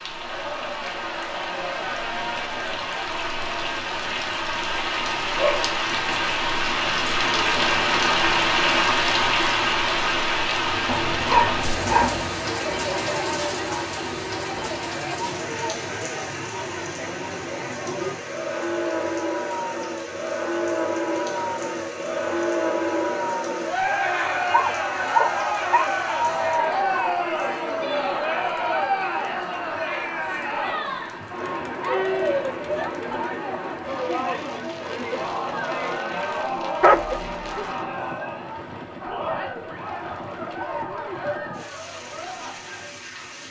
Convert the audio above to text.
(no speech)